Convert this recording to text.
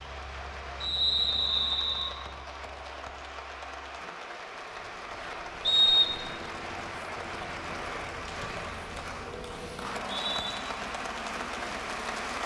(no speech)